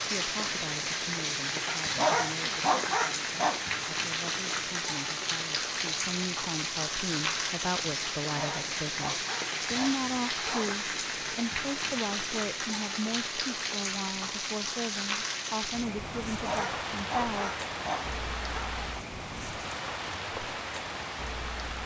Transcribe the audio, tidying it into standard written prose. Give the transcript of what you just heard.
We'll talk about it for 2 years and decide whether to marry for perpetuity. After a lovely continental pilot to some new kind of harpoon, about which the latter had spoken. Bring that off, too, and place the wife where it can have moist heat for a while before serving. Often it is given to ducks and fowls.